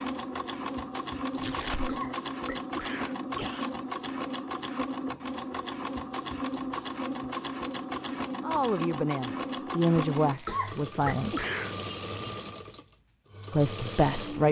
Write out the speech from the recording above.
All of your bananas. The image of wax with fire. Life's best, right?